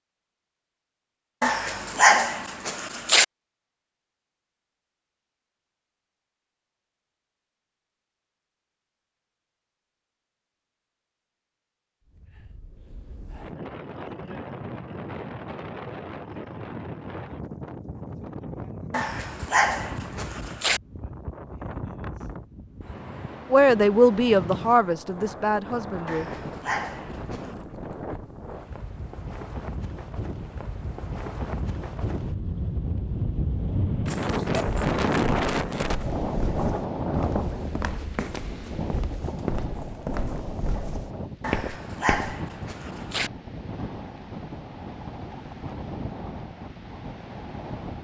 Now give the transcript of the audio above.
Where they will be of the harvest of this bad husbandry.